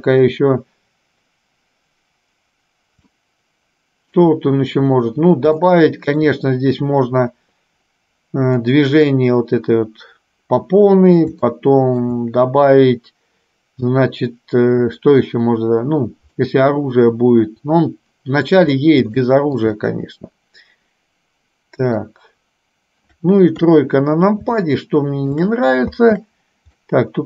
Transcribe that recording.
Какая еще? Тут он еще может. Ну, добавить, конечно, здесь можно движение вот этой вот попоны. Потом добавить, значит, что еще можно? Ну, если оружие будет. Ну, он вначале едет без оружия, конечно. Так. Ну и тройка на нампаде, что мне не нравится. Так, тут